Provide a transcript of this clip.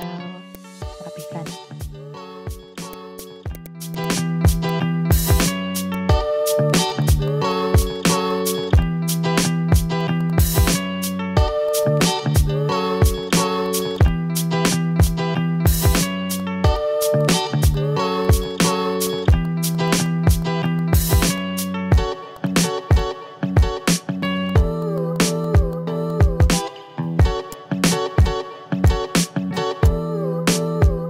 rapihkan.